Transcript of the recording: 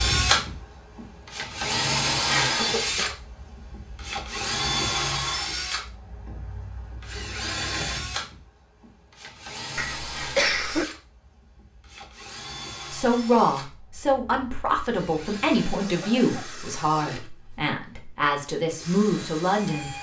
So raw, so unprofitable from any point of view, was hard. And as to this move to London,